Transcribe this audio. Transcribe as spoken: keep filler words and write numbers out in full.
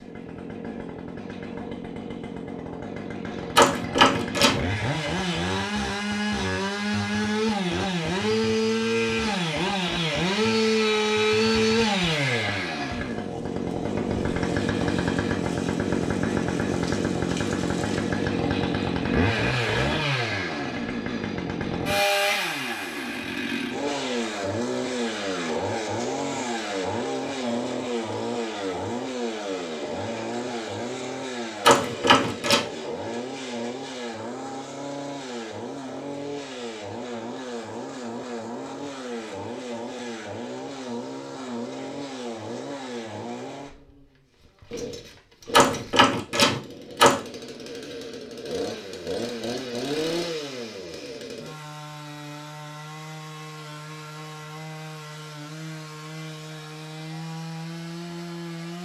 (no speech)